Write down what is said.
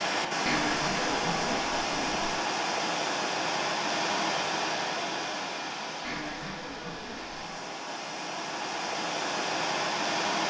(no speech)